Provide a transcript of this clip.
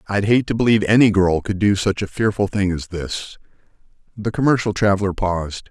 I'd hate to believe any girl could do such a fearful thing as this." The commercial traveler paused.